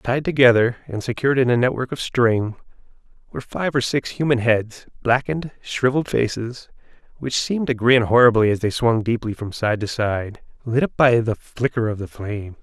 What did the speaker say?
tied together and secured in a network of string, were 5 or 6 human heads, blackened, shriveled faces, which seemed to grin horribly as they swung deeply from side to side, lit up by the flicker of the flame.